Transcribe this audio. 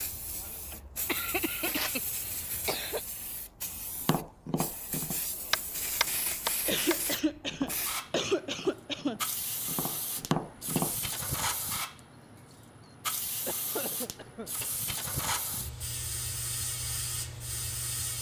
(no speech)